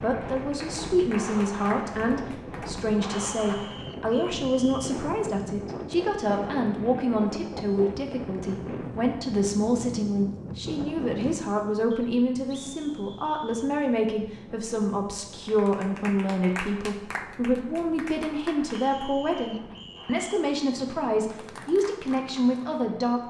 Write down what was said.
But there was a sweetness in his heart and, strange to say, Alyosha was not surprised at it. She got up and, walking on tiptoe with difficulty, went to the small sitting room. She knew that his heart was open even to the simple, artless merrymaking of some obscure and unlearned people who had warmly bidden him to their poor wedding. An exclamation of surprise, used in connection with other dark